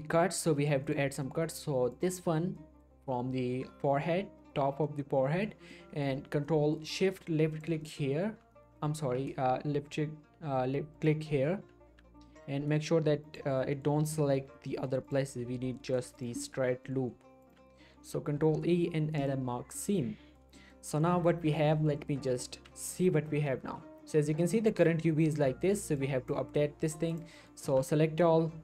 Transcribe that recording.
cuts, so we have to add some cuts. So this one from the forehead, top of the forehead, and Control Shift left click here. I'm sorry, left click here, and make sure that it don't select the other places. We need just the straight loop. So Control E and add a mark seam. So now what we have, let me just see what we have now. So as you can see, the current UV is like this, so we have to update this thing. So select all,